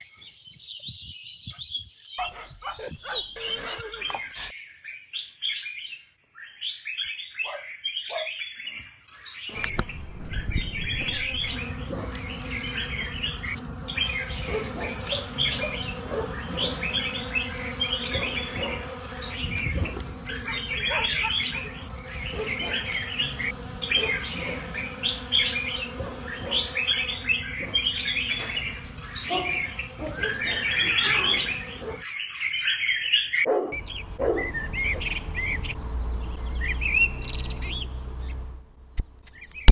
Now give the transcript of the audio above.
(no speech)